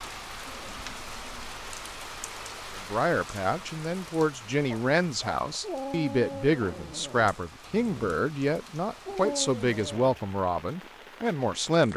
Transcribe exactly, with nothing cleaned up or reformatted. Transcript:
Briar Patch, and then towards Jenny Wren's house. A wee bit bigger than Scrapper the Kingbird, yet not quite so big as Welcome Robin, and more slender.